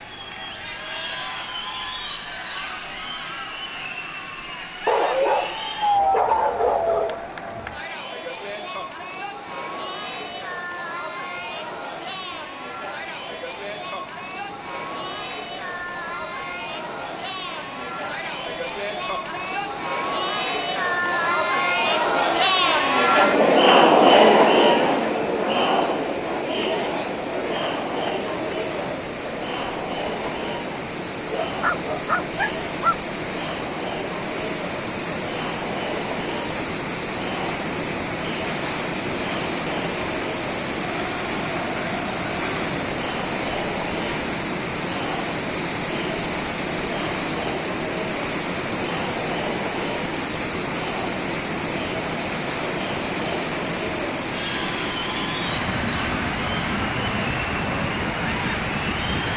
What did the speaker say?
(no speech)